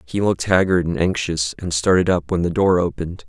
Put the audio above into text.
He looked haggard and anxious and started up when the door opened.